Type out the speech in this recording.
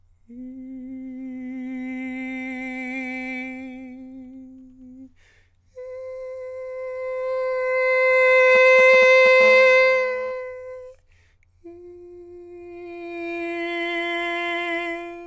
(no speech)